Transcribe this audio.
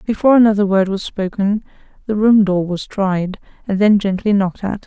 Before another word was spoken, the room door was tried, and then gently knocked at.